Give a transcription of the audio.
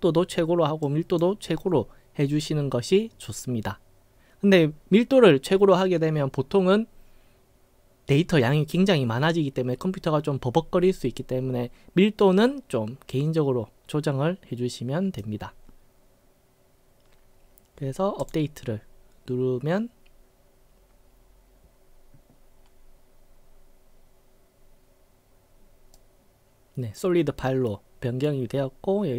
속도도 최고로 하고 밀도도 최고로 해주시는 것이 좋습니다. 근데 밀도를 최고로 하게 되면 보통은 데이터 양이 굉장히 많아지기 때문에 컴퓨터가 좀 버벅거릴 수 있기 때문에 밀도는 좀 개인적으로 조정을 해주시면 됩니다. 그래서 업데이트를 누르면 솔리드 파일로 변경이 되었고